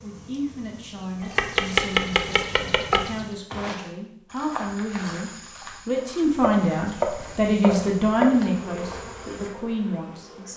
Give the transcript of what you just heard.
With infinite shyness and self-inflicted, the Countess gradually, half unwillingly, lets him find out that it is the diamond necklace that the Queen wants.